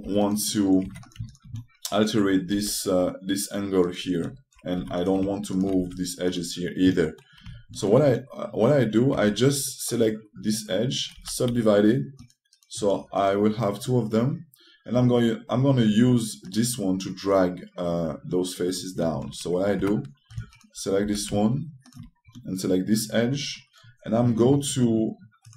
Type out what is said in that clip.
want to alterate this this angle here, and I don't want to move these edges here either. So what I do, I just select this edge, subdivide it, so I will have 2 of them, and I'm going to use this one to drag those faces down. So what I do, select this one and select this edge, and I'm going to